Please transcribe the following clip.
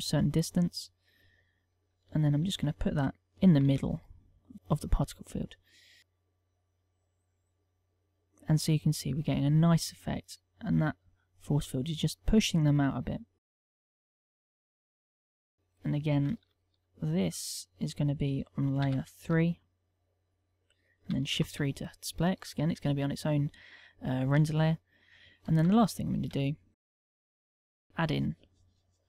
certain distance, and then I'm just going to put that in the middle of the particle field. And so you can see we're getting a nice effect, and that force field is just pushing them out a bit. And again, this is going to be on layer 3, and then Shift 3 to split, because again it's going to be on its own render layer. And then the last thing I'm going to do, add in